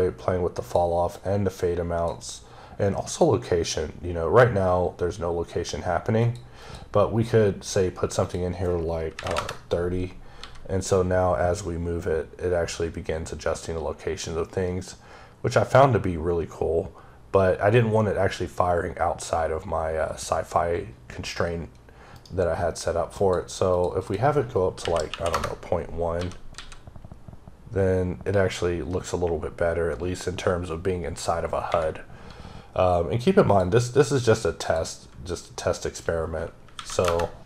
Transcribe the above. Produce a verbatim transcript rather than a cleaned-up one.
playing with the fall off and the fade amounts, and also location. You know, right now there's no location happening, but we could say put something in here like, I don't know, thirty. And so now as we move it, it actually begins adjusting the locations of things, which I found to be really cool. But I didn't want it actually firing outside of my uh, sci-fi constraint that I had set up for it. So if we have it go up to like, I don't know, zero point one, then it actually looks a little bit better, at least in terms of being inside of a H U D. Um, and keep in mind, this, this is just a test, just a test experiment. So